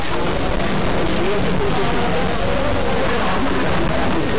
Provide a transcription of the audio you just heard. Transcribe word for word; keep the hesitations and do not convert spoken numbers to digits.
(no speech)